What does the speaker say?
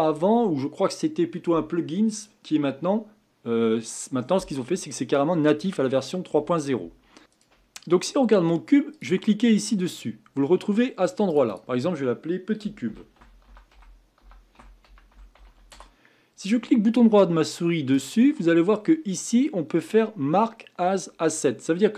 avant, où je crois que c'était plutôt un plugin, qui est maintenant, ce qu'ils ont fait, c'est que c'est carrément natif à la version 3.0. Donc si on regarde mon cube, je vais cliquer ici dessus. Vous le retrouvez à cet endroit-là. Par exemple, je vais l'appeler petit cube. Si je clique bouton droit de ma souris dessus, vous allez voir que ici, on peut faire Mark as Asset. Ça veut dire que